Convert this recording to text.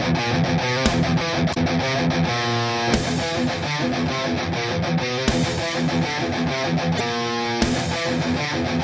(no speech)